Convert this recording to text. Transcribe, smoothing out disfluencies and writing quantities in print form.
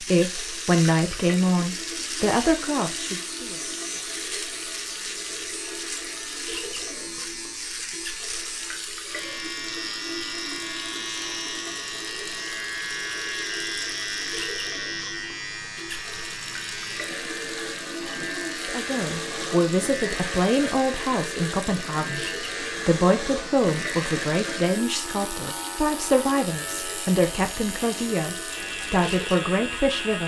if, when night came on, the other craft should see it. Ago, we visited a plain old house in Copenhagen, the boyhood home of the great Danish sculptor. 5 survivors, under Captain Crozier, started for Great Fish River